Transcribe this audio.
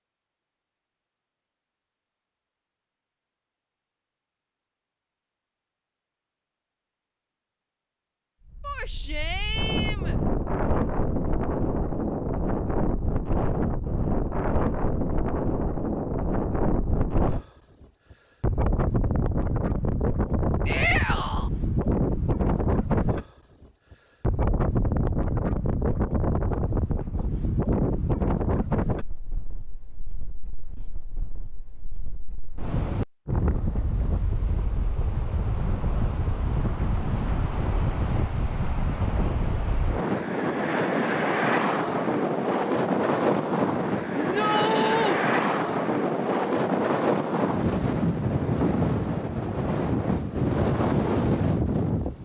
For shame!